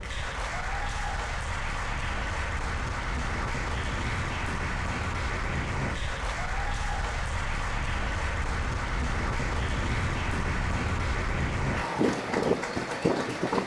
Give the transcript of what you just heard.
(no speech)